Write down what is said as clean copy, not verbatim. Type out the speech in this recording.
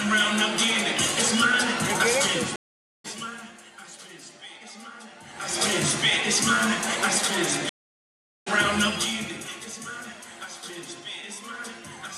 (no speech)